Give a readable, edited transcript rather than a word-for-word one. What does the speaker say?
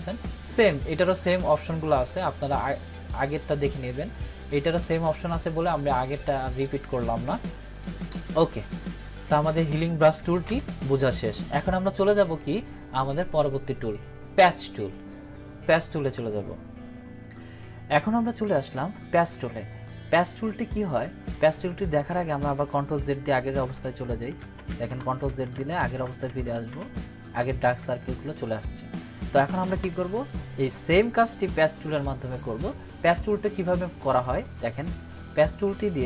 Same, এটারও same অপশনগুলো আছে, আপনারা আগেরটা দেখে নেবেন। এটারও সেম অপশন আছে বলে আমরা আগেরটা রিপিট করলাম না। ওকে, তো আমাদের হিলিং ব্রাশ টুলটি বোঝা শেষ। এখন আমরা চলে যাব কি আমাদের পরবর্তী টুল, প্যাচ টুল। প্যাচ টুলে চলে যাব। এখন আমরা চলে আসলাম প্যাচ টুলে। প্যাচ টুলটি কি হয়, প্যাচ টুলটি দেখার আগে আমরা আবার কন্ট্রোল জেড দিয়ে আগের অবস্থায় চলে যাই। দেখেন কন্ট্রোল জেড দিলে আগের অবস্থায় ফিরে আসবো, আগের ডার্ক সার্কেলগুলো চলে আসছে। তো এখন আমরা কি করব, এই সেম কাজটি প্যাচ টুলের মাধ্যমে করব। প্যাচ টুলটা কিভাবে করা হয় দেখেন, প্যাচ টুলটি দিয়ে